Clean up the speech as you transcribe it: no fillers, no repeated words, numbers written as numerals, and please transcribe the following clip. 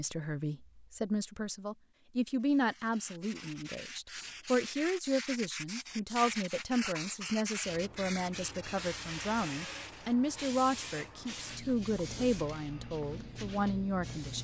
"Mr. Hervey," said Mr. Percival, "if you be not absolutely engaged; for here is your physician, who tells me that temperance is necessary for a man just recovered from drowning, and Mr. Rochfort keeps too good a table, I am told, for one in your condition."